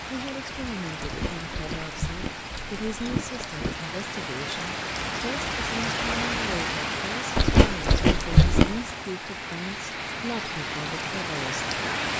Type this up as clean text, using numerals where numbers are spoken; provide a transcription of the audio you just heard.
He had experimented in autopsy with his new system investigation just as internal labor force experience within his instinct of ants not before the Federalists.